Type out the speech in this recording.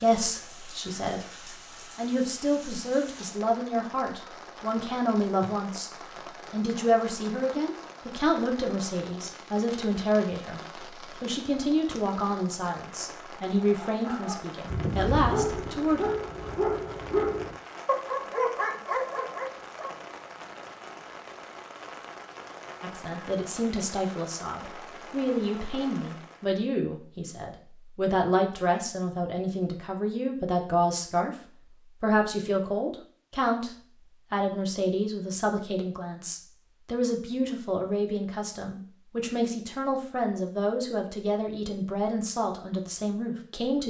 Yes, she said. And you have still preserved this love in your heart. One can only love once. And did you ever see her again? The Count looked at Mercedes, as if to interrogate her, but she continued to walk on in silence, and he refrained from speaking, at last, toward her. Accent that it seemed to stifle a sob. Really, you pain me. But you, he said, with that light dress and without anything to cover you but that gauze scarf, perhaps you feel cold? Count, added Mercedes with a supplicating glance, there is a beautiful Arabian custom which makes eternal friends of those who have together eaten bread and salt under the same roof. Came to